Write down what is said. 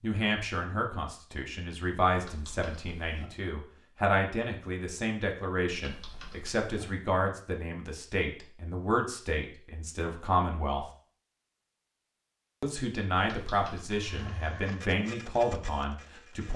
New Hampshire, in her Constitution, as revised in 1792, had identically the same declaration, except as regards the name of the state and the word state instead of Commonwealth. Those who deny the proposition have been vainly called upon